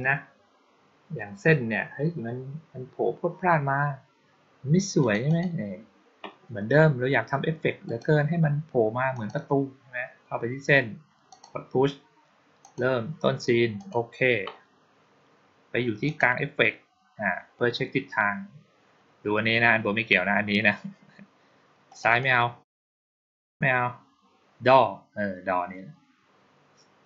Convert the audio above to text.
นะอย่างเส้นเนี่ยเฮ้ยมันโผล่พรวดพราดมาไม่สวยใช่ไหมเนี่ยเหมือนเดิมเราอยากทำเอฟเฟกต์เหลือเกินให้มันโผล่มาเหมือนประตูใช่ไหมเข้าไปที่เส้นกด push เริ่มต้นซีนโอเคไปอยู่ที่กลางเอฟเฟกต์เพื่อเช็คทิศทางดูอันนี้นะอันบนไม่เกี่ยวนะอันนี้นะซ้ายไม่เอาดอดอนี้